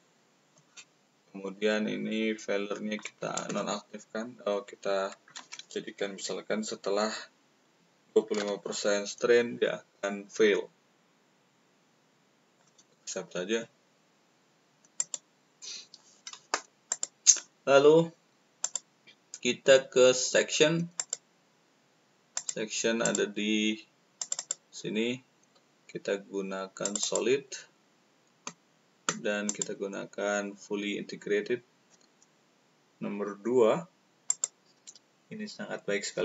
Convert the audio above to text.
Kemudian ini failernya kita nonaktifkan, kita jadikan misalkan setelah 25% strain dia akan fail. Accept saja. Lalu kita ke section ada di sini, kita gunakan solid dan kita gunakan fully integrated. Nomor 2 ini sangat baik sekali.